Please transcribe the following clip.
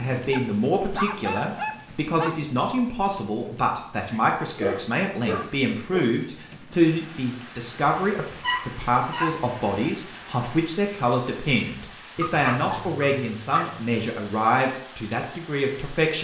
have been the more particular because it is not impossible but that microscopes may at length be improved to the discovery of the particles of bodies on which their colours depend, if they are not already in some measure arrived to that degree of perfection